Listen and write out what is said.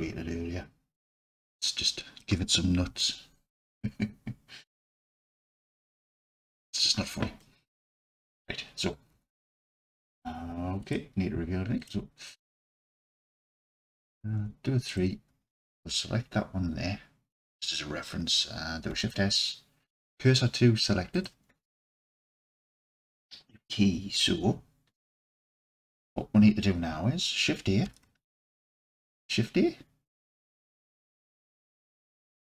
created earlier. Let's just give it some nuts. It's just not funny. Right, so okay, need to review everything. So do a 3. We'll select that one there. This is a reference. Do a Shift S. Cursor 2 selected. Key. So what we need to do now is Shift A. Shift A.